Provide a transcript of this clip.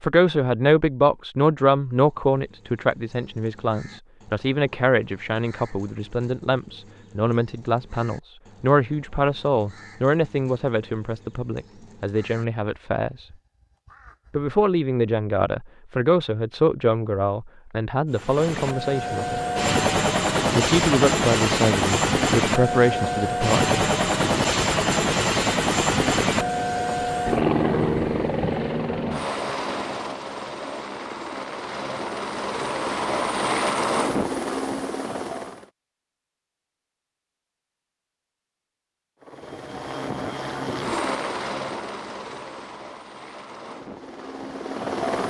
Fragoso had no big box, nor drum, nor cornet to attract the attention of his clients, not even a carriage of shining copper with resplendent lamps and ornamented glass panels, nor a huge parasol, nor anything whatever to impress the public, as they generally have at fairs. But before leaving the jangada, Fragoso had sought Joam Garral and had the following conversation with him. The tutor was occupied with surgery, with preparations for the departure.